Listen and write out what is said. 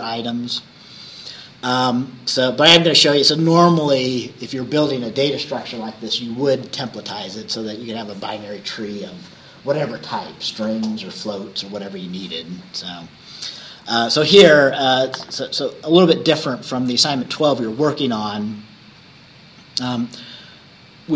items. But I'm going to show you. So normally, if you're building a data structure like this, you would templatize it so that you can have a binary tree of whatever type, strings or floats or whatever you needed. So here, so a little bit different from the assignment 12 you're working on.